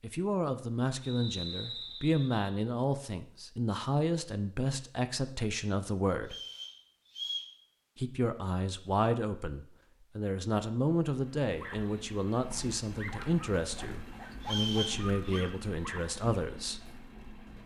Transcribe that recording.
If you are of the masculine gender, be a man in all things, in the highest and best acceptation of the word. Keep your eyes wide open, and there is not a moment of the day in which you will not see something to interest you, and in which you may be able to interest others.